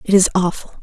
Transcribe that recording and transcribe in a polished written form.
It is awful.